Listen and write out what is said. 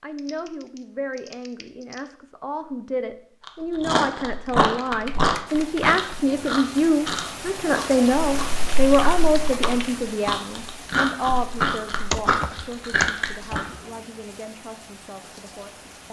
I know he will be very angry and ask us all who did it. And you know I cannot tell a lie. And if he asks me if it was you, I cannot say no. They were almost at the entrance of the avenue, and all prepared to walk a short distance to the house, while he would again trust himself to the horses.